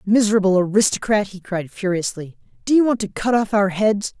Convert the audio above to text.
"Miserable aristocrat," he cried furiously. "Do you want to cut off our heads?